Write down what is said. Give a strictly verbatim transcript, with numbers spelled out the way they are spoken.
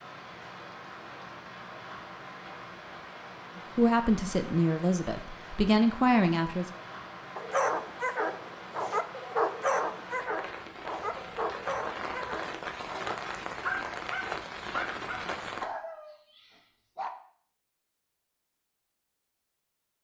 who happened to sit near Elizabeth, began inquiring after his